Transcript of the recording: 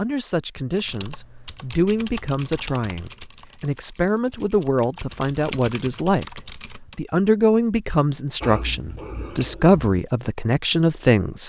Under such conditions, doing becomes a trying, an experiment with the world to find out what it is like. The undergoing becomes instruction, discovery of the connection of things.